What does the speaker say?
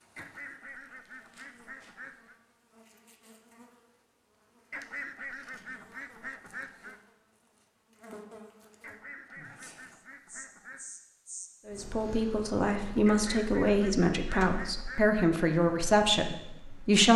Those pull people to life. You must take away his magic powers. Prepare him for your reception. You shall